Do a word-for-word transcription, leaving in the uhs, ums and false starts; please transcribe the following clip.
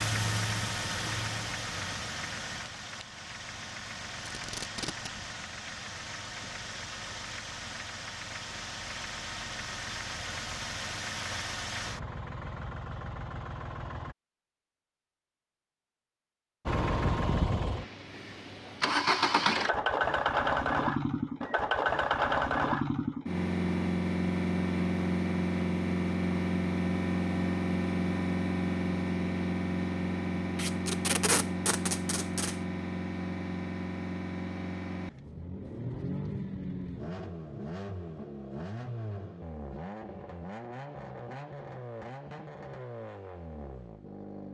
(no speech)